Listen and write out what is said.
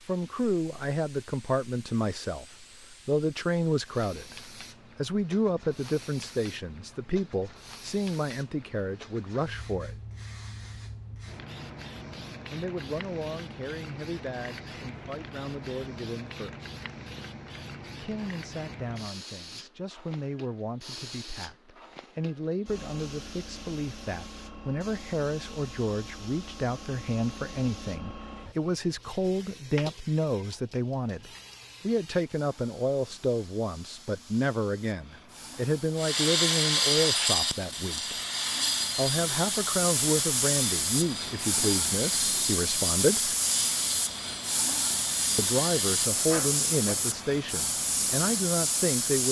From crew, I had the compartment to myself, though the train was crowded. As we drew up at the different stations, the people, seeing my empty carriage, would rush for it. And they would run along carrying heavy bags and fight round the door to get in first. Came and sat down on things just when they were wanted to be packed, and he labored under the fixed belief that whenever Harris or George reached out their hand for anything, it was his cold, damp nose that they wanted. We had taken up an oil stove once, but never again. It had been like living in an oil shop that week. "I'll have half a crown's worth of brandy, neat, if you please, miss," he responded. The driver to hold him in at the station, and I do not think they would